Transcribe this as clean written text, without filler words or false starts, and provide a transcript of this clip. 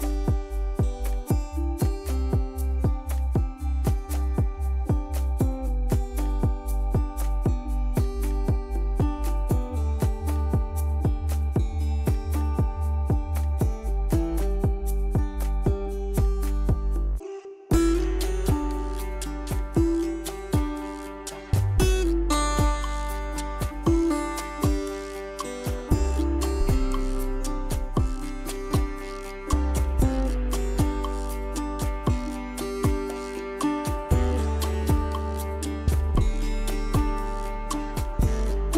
(no speech)